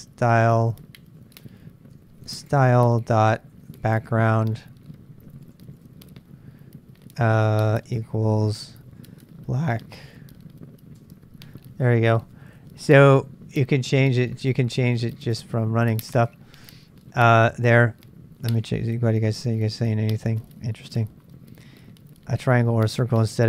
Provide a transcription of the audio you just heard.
style dot background equals black. There we go. So you can change it. You can change it just from running stuff there. Let me check. What do you guys say? You guys saying anything interesting? A triangle or a circle instead